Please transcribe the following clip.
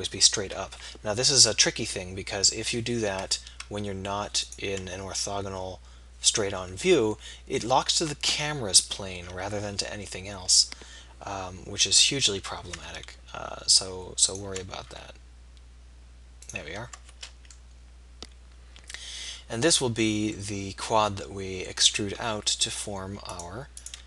be straight up. Now this is a tricky thing, because if you do that when you're not in an orthogonal straight-on view, it locks to the camera's plane rather than to anything else, which is hugely problematic. So worry about that. There we are. And this will be the quad that we extrude out to form our